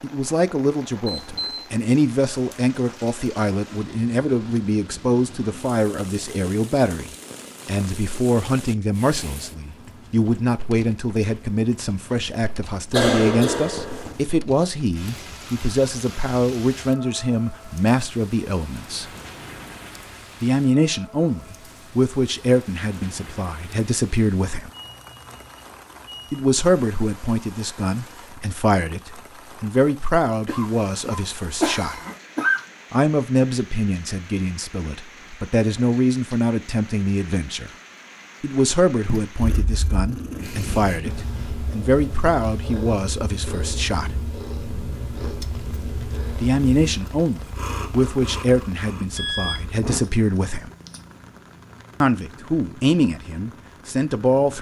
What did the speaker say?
It was like a little Gibraltar, and any vessel anchored off the islet would inevitably be exposed to the fire of this aerial battery. And before hunting them mercilessly, you would not wait until they had committed some fresh act of hostility against us? If it was he possesses a power which renders him master of the elements. The ammunition only with which Ayrton had been supplied had disappeared with him. It was Herbert who had pointed this gun and fired it, and very proud he was of his first shot. "I am of Neb's opinion," said Gideon Spilett, "but that is no reason for not attempting the adventure." It was Herbert who had pointed this gun and fired it, and very proud he was of his first shot. The ammunition only with which Ayrton had been supplied had disappeared with him. Convict who, aiming at him, sent a ball